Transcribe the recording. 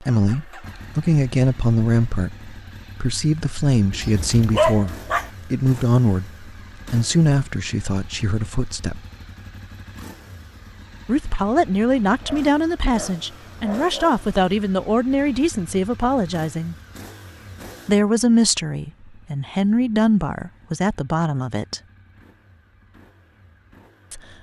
Emily, looking again upon the rampart, perceived the flame she had seen before. It moved onward, and soon after she thought she heard a footstep. Ruth Powlett nearly knocked me down in the passage, and rushed off without even the ordinary decency of apologizing. There was a mystery, and Henry Dunbar was at the bottom of it.